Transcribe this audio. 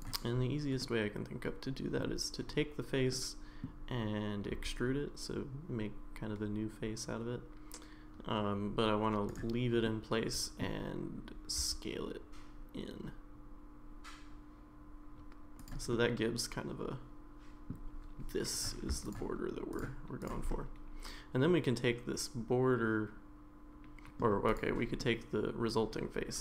And the easiest way I can think of to do that is to take the face and extrude it, so make kind of a new face out of it. But I want to leave it in place and scale it in. So that gives kind of a, this is the border that we're going for. And then we can take this border, or okay, we could take the resulting face